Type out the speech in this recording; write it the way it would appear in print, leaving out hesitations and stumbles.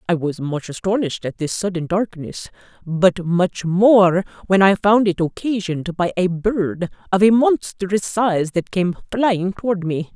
I was much astonished at this sudden darkness, but much more when I found it occasioned by a bird of a monstrous size that came flying toward me.